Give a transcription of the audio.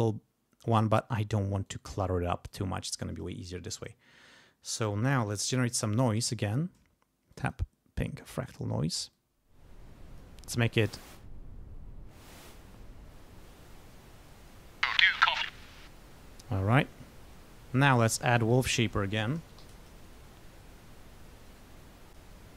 one, but I don't want to clutter it up too much. It's going to be way easier this way. So now let's generate some noise again. Tap pink fractal noise. Let's make it. All right. Now let's add Wolf Shaper again.